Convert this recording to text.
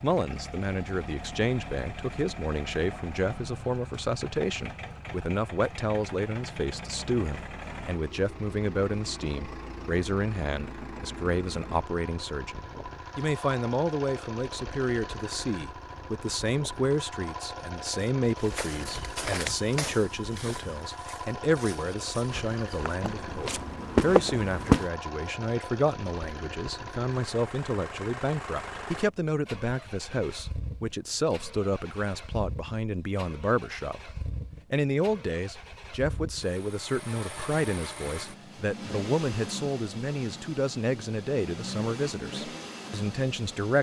Mullins, the manager of the Exchange Bank, took his morning shave from Jeff as a form of resuscitation, with enough wet towels laid on his face to stew him, and with Jeff moving about in the steam, razor in hand, as grave as an operating surgeon. You may find them all the way from Lake Superior to the sea, with the same square streets, and the same maple trees, and the same churches and hotels, and everywhere the sunshine of the land of hope. Very soon after graduation, I had forgotten the languages and found myself intellectually bankrupt. He kept them out at the back of his house, which itself stood up a grass plot behind and beyond the barber shop. And in the old days, Jeff would say with a certain note of pride in his voice that the woman had sold as many as 24 eggs in a day to the summer visitors. His intentions directly